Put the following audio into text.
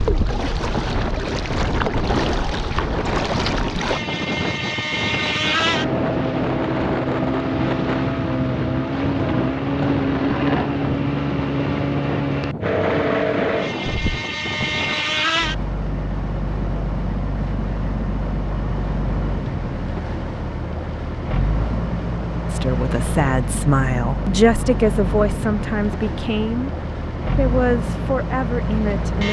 With a sad smile. Majestic as the voice sometimes became, there was forever in it